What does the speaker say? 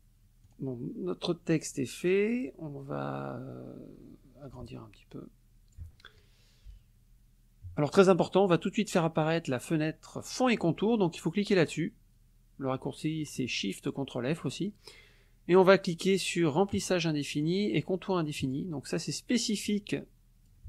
Bon, notre texte est fait, on va agrandir un petit peu. Alors très important, on va tout de suite faire apparaître la fenêtre fond et contour, donc il faut cliquer là-dessus. Le raccourci c'est Shift CTRL F aussi. Et on va cliquer sur remplissage indéfini et contour indéfini, donc ça c'est spécifique